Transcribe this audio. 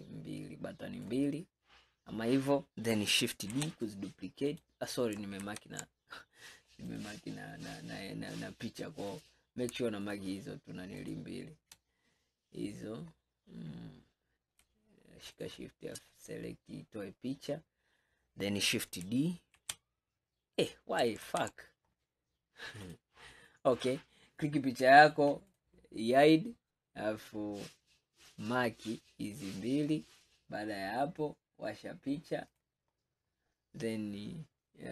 2 button 2 ama hivyo, then shift D kuziduplicate. Sorry, nimemaki na picha, kwa make sure na magi hizo tunanili 2 hizo. Shika shift F, select itoe picha, then shift D. Why fuck? Okay, click picha yako, hide, afu maki hizi 2. Baada ya hapo washa picha, then